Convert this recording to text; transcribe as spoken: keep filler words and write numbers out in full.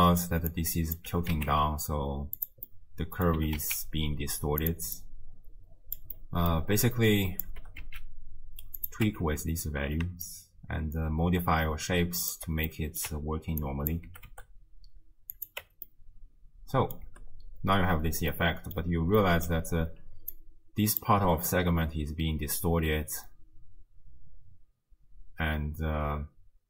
Notice that this is tilting down, so the curve is being distorted. Uh, basically, tweak with these values and uh, modify your shapes to make it uh, working normally. So now you have this effect, but you realize that uh, this part of segment is being distorted, and uh,